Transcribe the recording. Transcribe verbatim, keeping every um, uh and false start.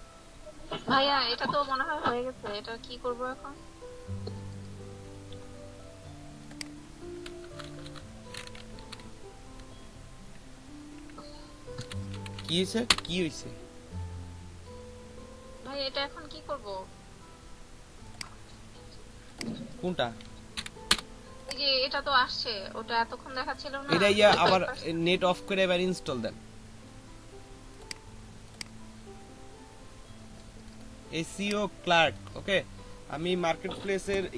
ভাইয়া এটা তো মনে হয় হয়ে গেছে, এটা কি করব এখন? কি হইছে কি হইছে ভাই এটা এখন কি করব? কোনটা? এই যে এটা তো আসছে, ওটা এতক্ষণ দেখাচ্ছিল না। এটা ইয়া আবার নেট অফ করে আবার ইনস্টল দেন। এসইও ক্লার্ক, ওকে। আমি মার্কেটপ্লেসের